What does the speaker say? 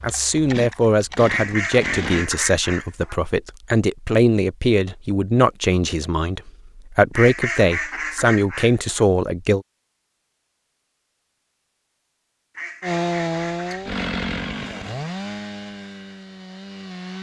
As soon therefore as God had rejected the intercession of the prophet, and it plainly appeared he would not change his mind, at break of day Samuel came to Saul at Gilgal.